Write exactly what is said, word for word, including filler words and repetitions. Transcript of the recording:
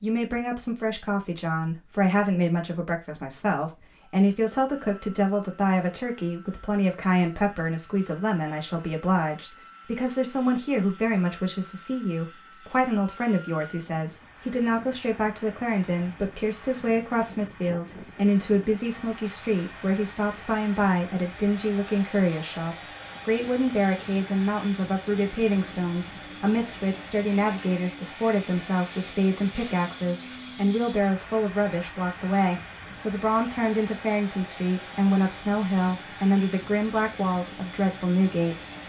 You may bring up some fresh coffee, John, for I haven't made much of a breakfast myself, and if you'll tell the cook to devil the thigh of a turkey with plenty of cayenne pepper and a squeeze of lemon, I shall be obliged, because there's someone here who very much wishes to see you. Quite an old friend of yours, he says." He did not go straight back to the Clarendon, but pierced his way across Smithfield, and into a busy, smoky street, where he stopped by and by at a dingy-looking currier's shop. Great wooden barricades and mountains of uprooted paving stones, amidst which sturdy navigators disported themselves with spades and pickaxes, and wheelbarrows full of rubbish blocked the way. So the brougham turned into Farrington Street, and went up Snow Hill, and under the grim black walls of dreadful Newgate.